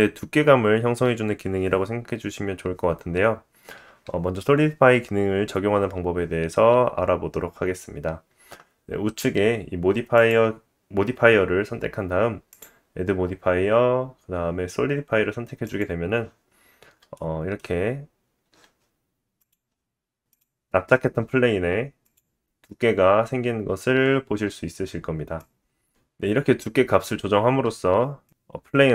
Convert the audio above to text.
두께감을 형성해주는 기능이라고 생각해 주시면 좋을 것 같은데요. 먼저 솔리디파이 기능을 적용하는 방법에 대해서 알아보도록 하겠습니다. 우측에 이 모디파이어를 선택한 다음 Add 모디파이어, 그 다음에 솔리디파이를 선택해 주게 되면은 이렇게 납작했던 플레인에 두께가 생기는 것을 보실 수 있으실 겁니다. 이렇게 두께 값을 조정함으로써 플레인